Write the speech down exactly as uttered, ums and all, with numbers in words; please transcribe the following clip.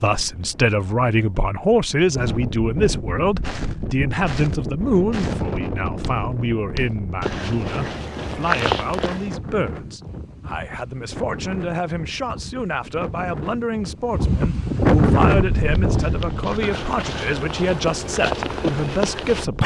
Thus, instead of riding upon horses as we do in this world, the inhabitants of the moon, for we now found we were in Mount Luna, fly about on these birds. I had the misfortune to have him shot soon after by a blundering sportsman who fired at him instead of a covey of partridges which he had just set. Her best gifts upon